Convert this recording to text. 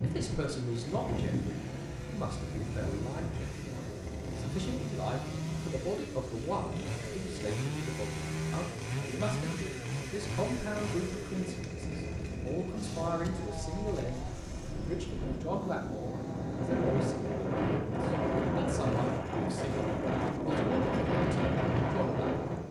If this person is not genuine, he must have been very like genuine, sufficiently like for the body of the one to extend to the body of the other. It must have been this compound group of coincidences, all conspiring to a single end, which John Blackmore has their very singular appearance. That someone who is single was all John Blackmore.